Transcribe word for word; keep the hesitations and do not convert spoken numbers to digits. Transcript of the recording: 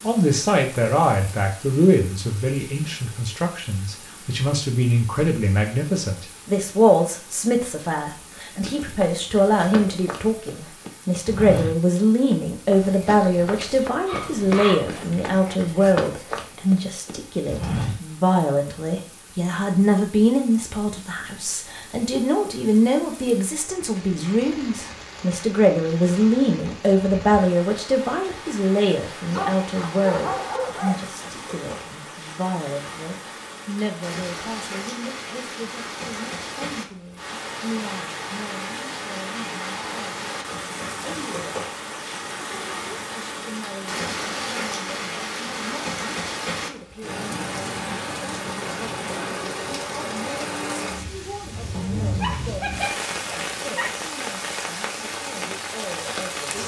On this site there are, in fact, the ruins of very ancient constructions, which must have been incredibly magnificent. This was Smith's affair, and he proposed to allow him to do the talking. Mister Gregory was leaning over the barrier which divided his lair from the outer world, and gesticulated violently. He had never been in this part of the house, and did not even know of the existence of these rooms. Mister Gregory was leaning over the barrier which divided his lair from the outer world, and gesticulated violently. Never no passage in the place was anything.